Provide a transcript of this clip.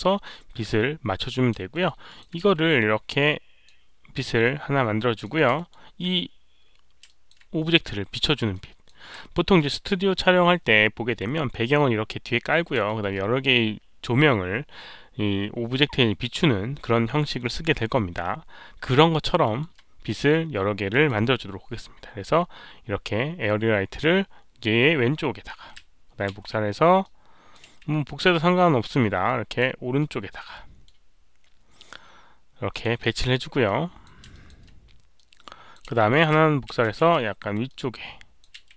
빛을 맞춰주면 되고요. 이거를 이렇게 빛을 하나 만들어 주고요. 이 오브젝트를 비춰주는 빛, 보통 이제 스튜디오 촬영할 때 보게 되면 배경은 이렇게 뒤에 깔고요. 그 다음에 여러 개의 조명을 이 오브젝트에 비추는 그런 형식을 쓰게 될 겁니다. 그런 것처럼 빛을 여러 개를 만들어 주도록 하겠습니다. 그래서 이렇게 에어리라이트를 얘의 왼쪽에다가, 그 다음에 복사를 해서 복사도 상관은 없습니다. 이렇게 오른쪽에다가 이렇게 배치를 해주고요. 그 다음에 하나는 복사를 해서 약간 위쪽에